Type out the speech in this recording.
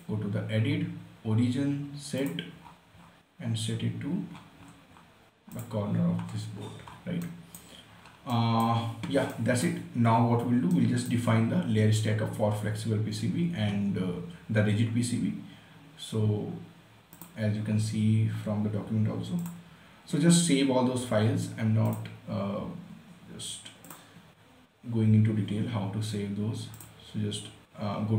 go to the edit, origin, set, and set it to the corner of this board, right? Yeah, that's it. Now what we'll do, we'll just define the layer stack up for flexible PCB and the rigid PCB. So as you can see from the document also, so just save all those files. I'm not just going into detail how to save those, so just go